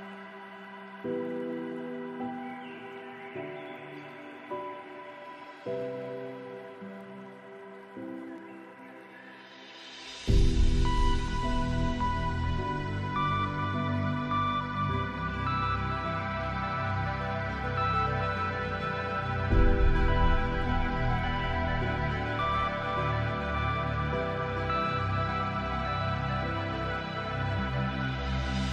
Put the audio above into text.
(no speech)